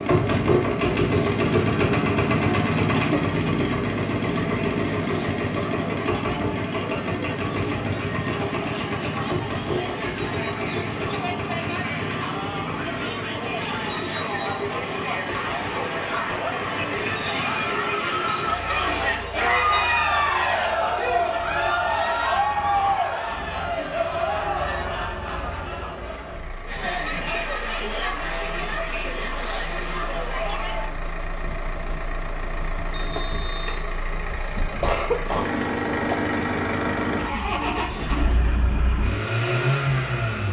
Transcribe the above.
(no speech)